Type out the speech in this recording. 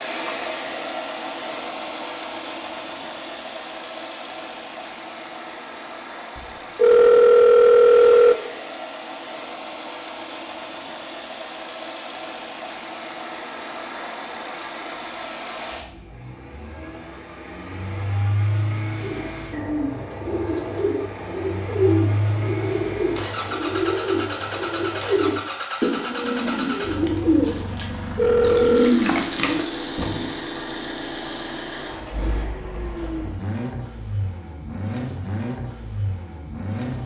(no speech)